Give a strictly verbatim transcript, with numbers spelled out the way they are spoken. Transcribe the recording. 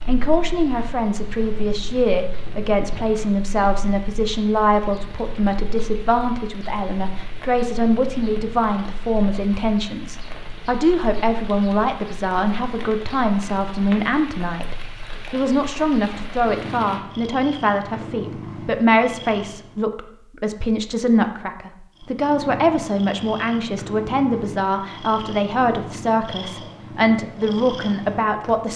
In cautioning her friends the previous year against placing themselves in a position liable to put them at a disadvantage with Eleanor, Grace had unwittingly divined the former's intentions. "I do hope everyone will like the bazaar and have a good time this afternoon and tonight." He was not strong enough to throw it far, and it only fell at her feet, but Mary's face looked as pinched as a nutcracker. The girls were ever so much more anxious to attend the bazaar after they heard of the circus, and the rook and about what the